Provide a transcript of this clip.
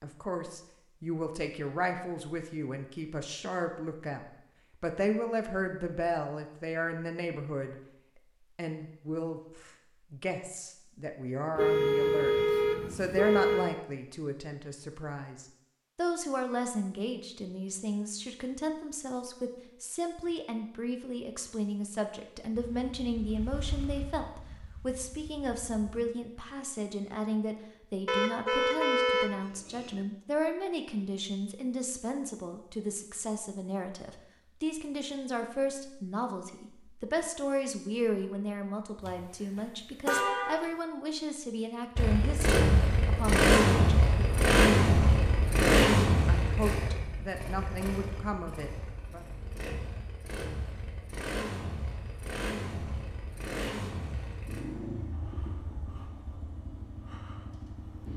Of course, you will take your rifles with you and keep a sharp lookout, but they will have heard the bell if they are in the neighborhood and will guess that we are on the alert, so they're not likely to attempt a surprise. Those who are less engaged in these things should content themselves with simply and briefly explaining a subject and of mentioning the emotion they felt, with speaking of some brilliant passage and adding that they do not pretend to pronounce judgment. There are many conditions indispensable to the success of a narrative. These conditions are first, novelty. The best stories weary when they are multiplied too much because everyone wishes to be an actor in history upon the stage. I hoped that nothing would come of it.